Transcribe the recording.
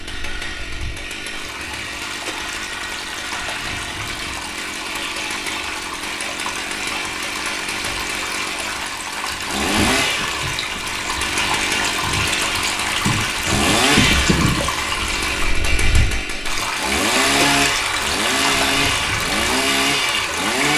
(no speech)